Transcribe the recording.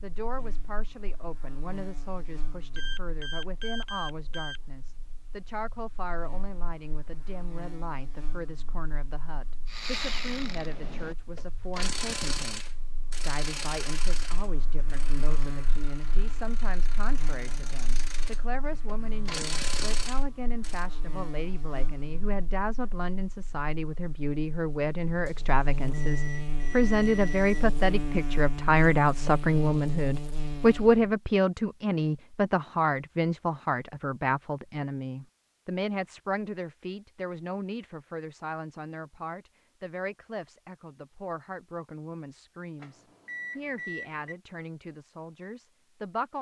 The door was partially open. One of the soldiers pushed it further, but within all was darkness, the charcoal fire only lighting with a dim red light the furthest corner of the hut. The supreme head of the church was a foreign potentate, guided by interests always different from those of the community, sometimes contrary to them. The cleverest woman in Europe, the elegant and fashionable Lady Blakeney, who had dazzled London society with her beauty, her wit, and her extravagances, presented a very pathetic picture of tired-out, suffering womanhood, which would have appealed to any but the hard, vengeful heart of her baffled enemy. The men had sprung to their feet. There was no need for further silence on their part. The very cliffs echoed the poor, heartbroken woman's screams. "Here," he added, turning to the soldiers, "the buckle